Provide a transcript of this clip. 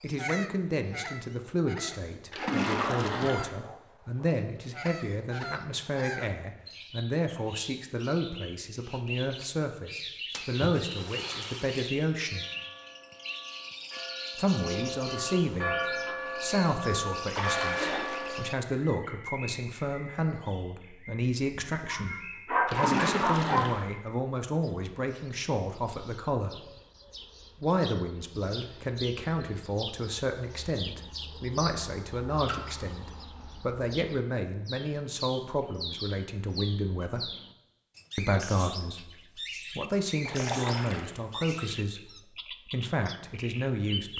It is when condensed into the fluid state of the recorded water, and then it is heavier than the atmospheric air and therefore seeks the low places upon the Earth's surface, the lowest of which is the bed of the ocean. Tumbleweeds are deceiving. Sow thistle, for instance, which has the look of promising firm handhold and easy extraction, but has a disappointing way of almost always breaking short off at the collar. Why the winds blow can be accounted for to a certain extent, we might say to a large extent, but there yet remain many unsolved problems relating to wind and weather. The bad gardeners. What they seem to enjoy most are crocuses. In fact, it is no use